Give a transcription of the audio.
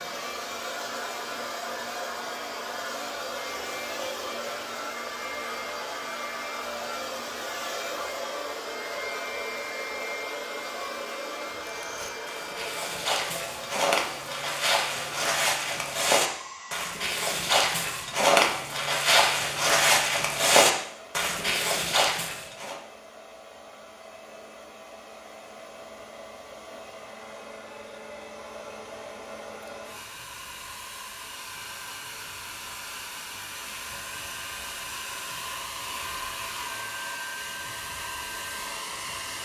(no speech)